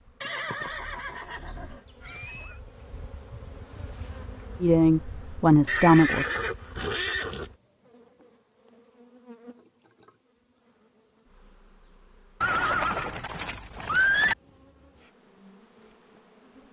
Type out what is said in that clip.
Eating when his stomach was...